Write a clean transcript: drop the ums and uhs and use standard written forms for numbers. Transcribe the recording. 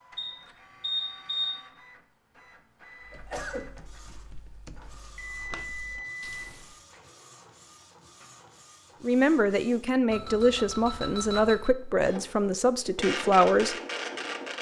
Remember that you can make delicious muffins and other quick breads from the substitute flours.